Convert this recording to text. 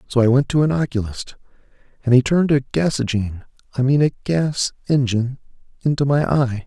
So I went to an oculist, and he turned a gas engine into my eye.